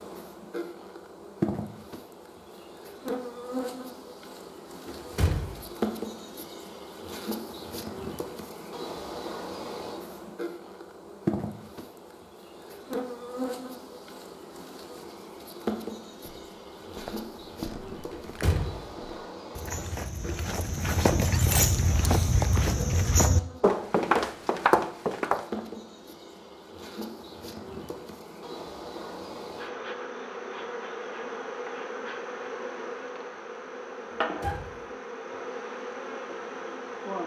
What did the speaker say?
(no speech)